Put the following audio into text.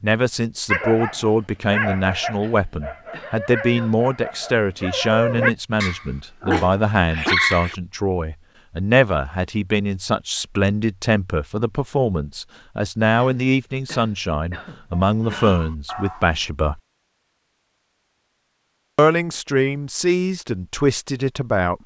Never since the broadsword became the national weapon had there been more dexterity shown in its management than by the hands of Sergeant Troy, and never had he been in such splendid temper for the performance as now in the evening sunshine among the ferns with Bathsheba. The whirling stream seized and twisted it about,